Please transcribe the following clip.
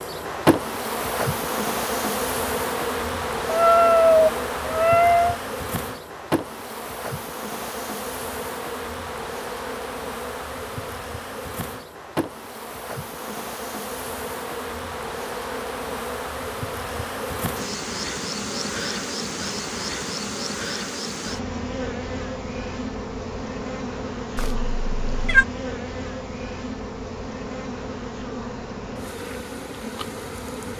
(no speech)